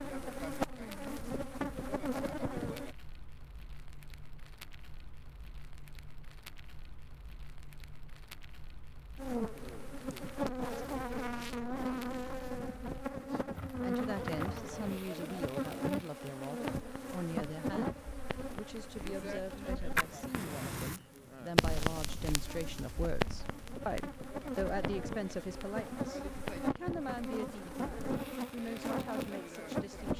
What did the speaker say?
And to that end, some use a wheel at the middle of their rod, or near their hand, which is to be observed better by seeing one of them than by a large demonstration of words. Right, though at the expense of his politeness. Can the man be a deep man who knows not how to make such distinctions?